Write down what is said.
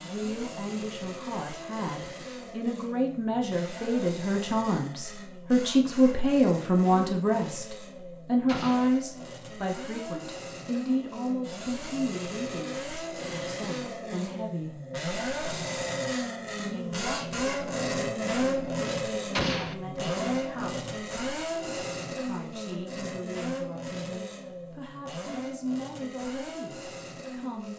real anguish her heart had, in a great measure, faded her charms. Her cheeks were pale from want of rest, and her eyes, by frequent, indeed almost continued weepings, were sad and heavy. Let him come, cried she, eagerly interrupting him. Perhaps he is married already. Come,